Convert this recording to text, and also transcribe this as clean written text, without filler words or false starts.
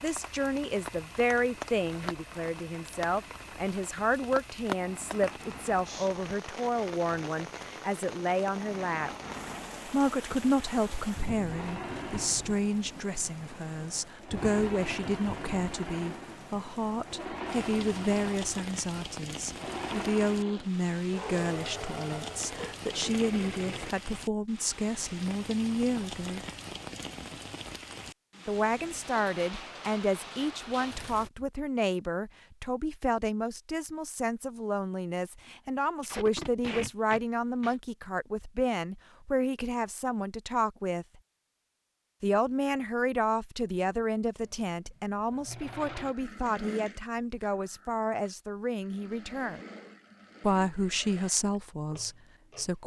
This journey is the very thing, he declared to himself, and his hard-worked hand slipped itself over her toil-worn one as it lay on her lap. Margaret could not help comparing this strange dressing of hers to go where she did not care to be, her heart heavy with various anxieties, with the old merry girlish toilets that she and Edith had performed scarcely more than a year ago. The wagon started, and as each one talked with her neighbor, Toby felt a most dismal sense of loneliness and almost wished that he was riding on the monkey cart with Ben, where he could have someone to talk with. The old man hurried off to the other end of the tent, and almost before Toby thought he had time to go as far as the ring, he returned. Why, who she herself was, so